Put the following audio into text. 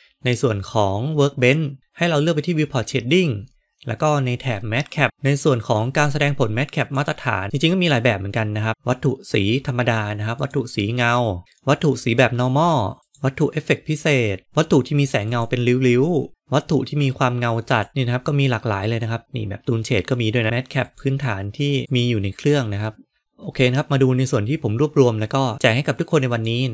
ในส่วนของ Workbench ให้เราเลือกไปที่ Viewport Shading แล้วก็ในแถบ Matcap ในส่วนของการแสดงผล Matcap มาตรฐานจริงๆก็มีหลายแบบเหมือนกันนะครับวัตถุสีธรรมดานะครับวัตถุสีเงาวัตถุสีแบบ normal วัตถุเอฟเฟกต์พิเศษวัตถุที่มีแสงเงาเป็นริ้วๆวัตถุที่มีความเงาจัดนี่นะครับก็มีหลากหลายเลยนะครับนี่แบบตูนเฉดก็มีด้วยนะ Matcap พื้นฐานที่มีอยู่ในเครื่องนะครับโอเคนะครับมาดูในส่วนที่ผมรวบรวมแล้วก็แจกให้กับทุกคนในวันนี้